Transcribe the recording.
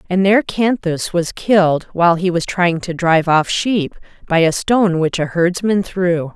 And there Canthus was killed while he was trying to drive off sheep by a stone which a herdsman threw.